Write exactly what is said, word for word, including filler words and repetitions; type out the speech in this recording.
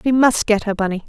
We must get her, Bunny.